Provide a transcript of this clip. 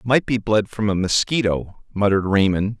Might be blood from a mosquito, muttered Raymond,